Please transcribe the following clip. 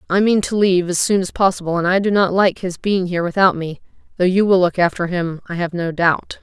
I mean to leave as soon as possible, and I do not like his being here without me, though you will look after him, I have no doubt.